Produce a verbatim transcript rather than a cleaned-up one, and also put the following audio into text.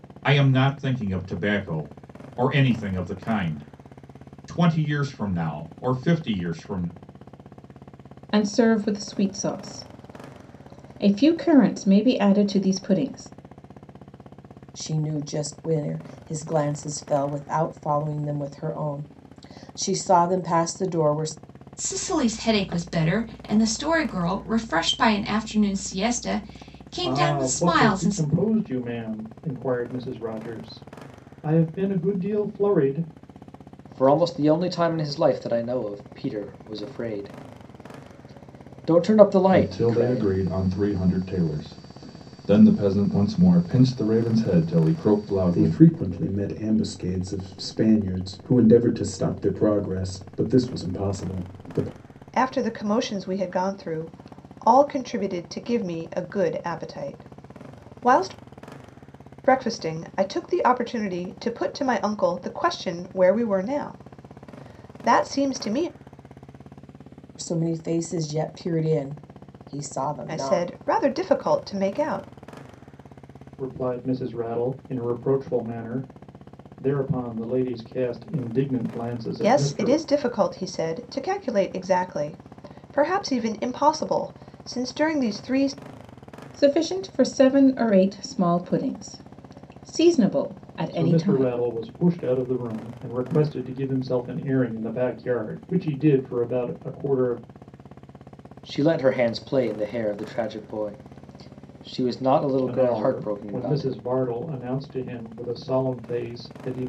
I am not thinking of tobacco or anything of the kind. Twenty years from now, or fifty years from now. And serve with sweet sauce. A few currants may be added to these puddings. She knew just where his glances fell without following them with her own. She saw them pass the door where Cicely's headache was better, and the story girl, refreshed by an afternoon siesta, came down with smiles and... What composed you, ma'am? Inquired Missus Rogers. I have been a good deal flurried. For almost the only time in his life that I know of, Peter was afraid. Don't turn up the light. Until they agreed on three hundred tailors. Then the peasant once more pinched the raven's head till he croaked loudly. They frequently met ambuscades of Spaniards who endeavored to stop their progress, but this was impossible. The... After the commotions we had gone through, all contributed to give me a good appetite. Whilst breakfasting, I took the opportunity to put to my uncle the question where we were now. That seems to me... So many faces yet peered in. He saw them I not. said, rather difficult to make out. Replied Missus Rattle in a reproachful manner. Thereupon the ladies cast indignant glances at Yes, Mister it is difficult, he said, to calculate exactly. Perhaps even impossible, since during these three... Sufficient for seven or eight small puddings. Seasonable at so any Mister time. Mister Rattle was pushed out of the room and requested to give himself an airing in the backyard, which he did for about a quarter of... She let her hands play in the hair of the tragic boy. She was not a little girl heartbroken when about Missus Vartle announced to him with a solemn face that he